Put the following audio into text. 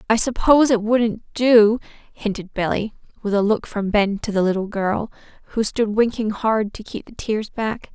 "I suppose it wouldn't do," hinted Billy, with a look from Ben to the little girl, who stood winking hard to keep the tears back.